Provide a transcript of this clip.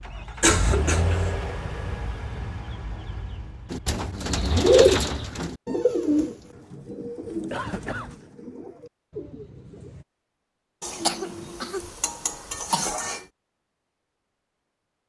(no speech)